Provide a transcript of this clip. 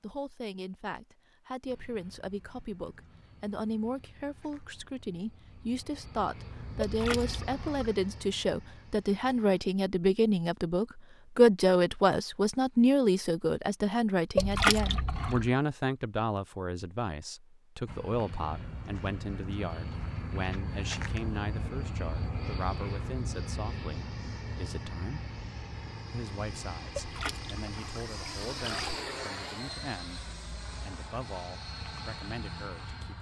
The whole thing, in fact, had the appearance of a copybook, and on a more careful scrutiny, Eustace thought that there was ample evidence to show that the handwriting at the beginning of the book, good though it was not nearly so good as the handwriting at the end. Morgiana thanked Abdallah for his advice, took the oil pot, and went into the yard, when, as she came nigh the first jar, the robber within said softly, "Is it time?" His wife's eyes, and then he told her the whole adventure from beginning to end, and above all, recommended her to keep